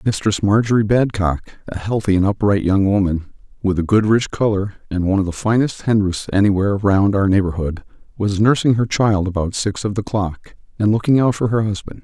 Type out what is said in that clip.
Mistress Marjorie Badcock, a healthy and upright young woman, with a good rich color and one of the finest hen roosts anywhere round our neighborhood, was nursing her child about 6 of the clock and looking out for her husband.